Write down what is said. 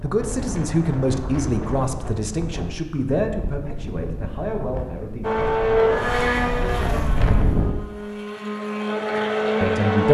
The good citizens who can most easily grasp the distinction should be there to perpetuate the higher welfare of the